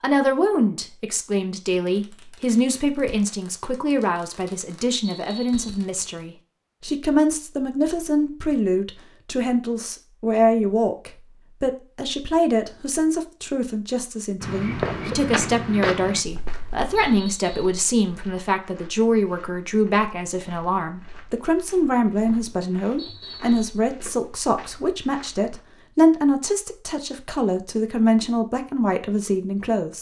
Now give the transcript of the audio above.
"Another wound!" exclaimed Daly, his newspaper instincts quickly aroused by this addition of evidence of mystery. She commenced the magnificent prelude to Handel's Where'er You Walk, but as she played it, her sense of truth and justice intervened. He took a step nearer Darcy, a threatening step it would seem from the fact that the jewelry worker drew back as if in alarm. The crimson rambler in his buttonhole, and his red silk socks, which matched it, lent an artistic touch of colour to the conventional black and white of his evening clothes.